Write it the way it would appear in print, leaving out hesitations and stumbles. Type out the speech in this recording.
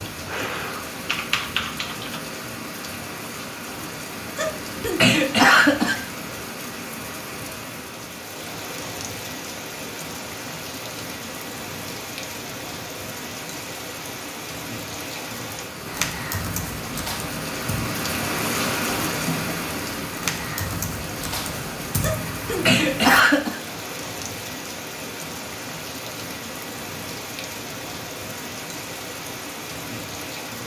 (no speech)